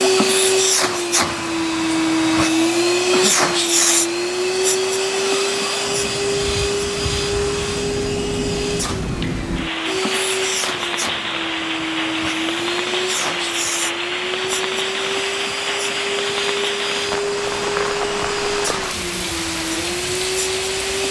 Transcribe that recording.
(no speech)